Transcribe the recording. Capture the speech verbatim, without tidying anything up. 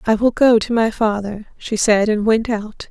"I will go to my father," she said, and went out.